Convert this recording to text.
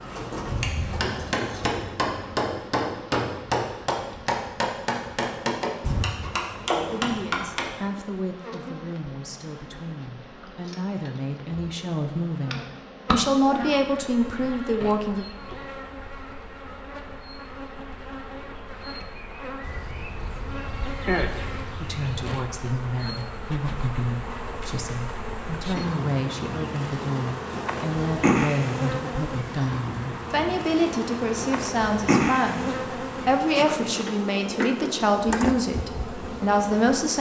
Comedians, half the width of the room was still between them, and neither made any show of moving. We shall not be able to improve the working of... He turned towards the young man. "You won't go in," she said. And turning away, she opened the door and led the way into the public dining room. If any ability to perceive sounds is found, every effort should be made to lead the child to use it, and as the most essential